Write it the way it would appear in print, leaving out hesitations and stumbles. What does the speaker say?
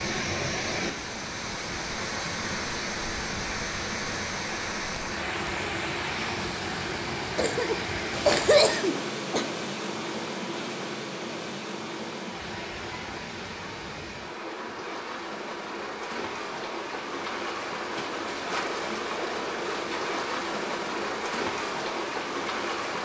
(no speech)